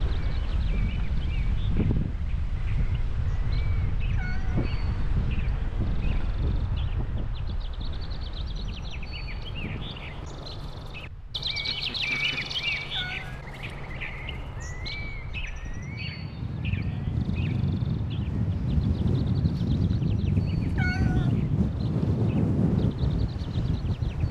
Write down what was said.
(no speech)